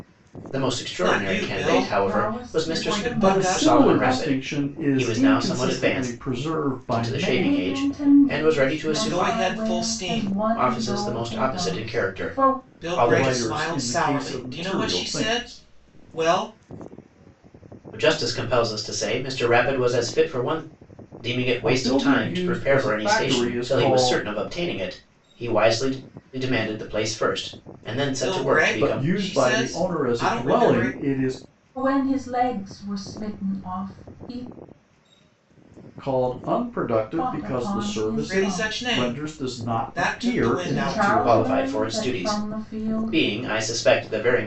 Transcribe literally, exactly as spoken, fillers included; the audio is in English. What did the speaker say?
The most extraordinary candidate, however, was Mister Sir Solomon Rapid. He was now somewhat advanced into the shaving age, and was ready to assume offices the most opposite in character. Bill Brady smiled sourly. Do you know what she said? Well? Justice compels us to say Mister Rapid was as fit for one, deeming it waste of time to prepare for any station until he was certain of obtaining it. He wisely demanded the place first, and then set to work to become... But used by the owner as a dwelling, it is... When his legs were smitten off, he... called unproductive because the service it renders does not appear enough to qualify for its duties, being, I suspect, the very